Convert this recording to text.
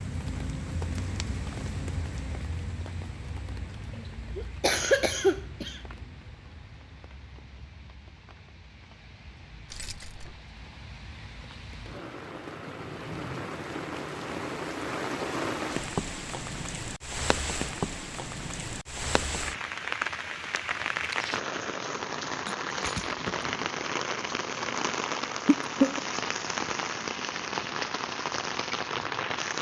(no speech)